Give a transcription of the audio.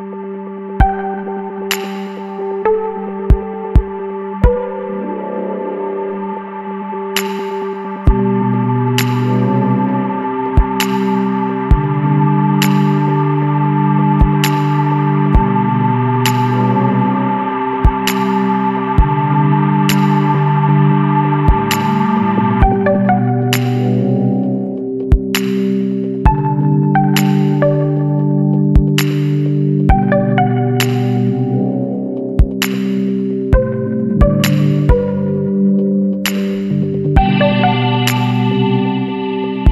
(no speech)